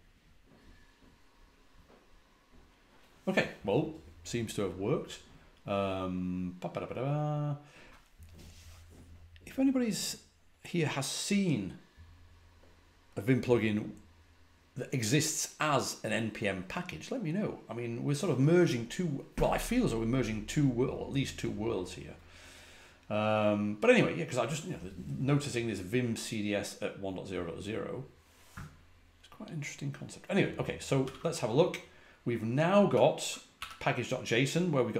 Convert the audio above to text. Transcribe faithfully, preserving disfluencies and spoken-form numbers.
Okay, well, seems to have worked. Um, if anybody's here has seen a Vim plugin that exists as an N P M package, let me know. I mean, we're sort of merging two, well, I feel as though we're merging two worlds, at least two worlds here. Um, but anyway, yeah, because I just, you know, noticing this Vim C D S at one point zero point zero, it's quite an interesting concept. Anyway, okay, so let's have a look. We've now got package.json where we've got